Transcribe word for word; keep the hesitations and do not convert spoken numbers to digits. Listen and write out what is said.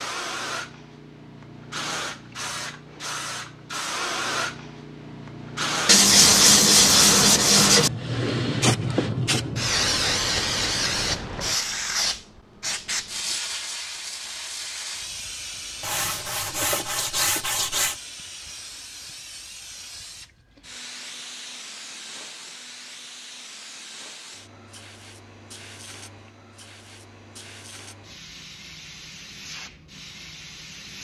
(no speech)